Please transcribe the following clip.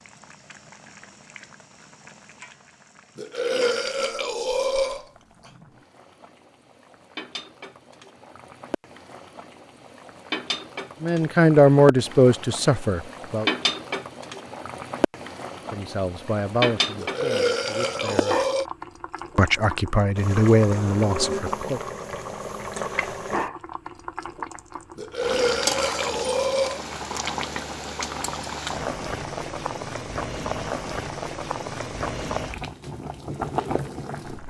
Mankind are more disposed to suffer about themselves by abolishing the things to which they are much occupied in bewailing the loss of her cloak.